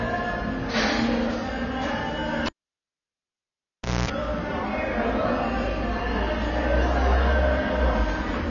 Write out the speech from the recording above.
(no speech)